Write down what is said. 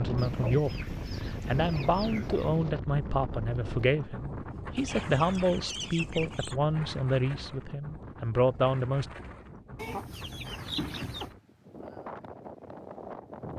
gentleman from York, and I'm bound to own that my papa never forgave him. He set the humblest people at once on their ease with him, and brought down the most...